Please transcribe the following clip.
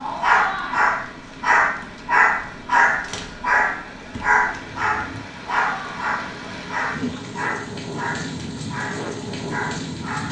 (no speech)